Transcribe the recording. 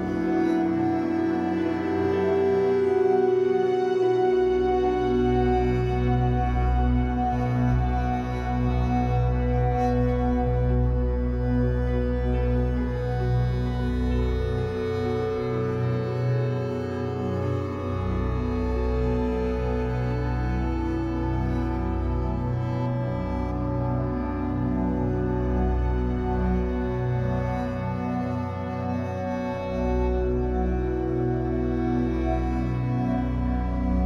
(no speech)